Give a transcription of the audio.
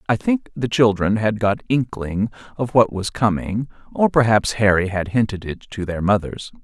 I think the children had got inkling of what was coming, or perhaps Harry had hinted it to their mothers.